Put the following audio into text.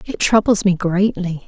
It troubles me greatly.